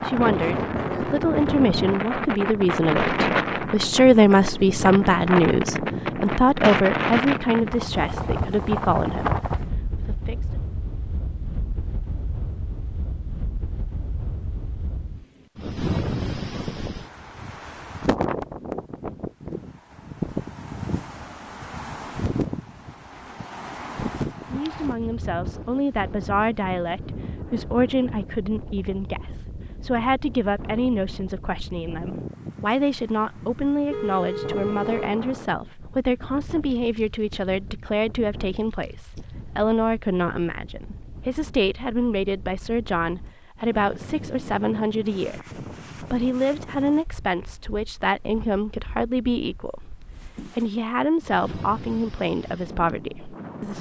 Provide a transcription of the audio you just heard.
She wondered, at a little intermission, what could be the reason of it, was sure there must be some bad news, and thought over every kind of distress that could have befallen him, with a fixed mused among themselves only that bizarre dialect whose origin I couldn't even guess, so I had to give up any notions of questioning them. Why they should not openly acknowledge to her mother and herself what their constant behaviour to each other declared to have taken place, Elinor could not imagine. His estate had been rated by Sir John at about 600 or 700 a year, but he lived at an expense to which that income could hardly be equal, and he had himself often complained of his poverty.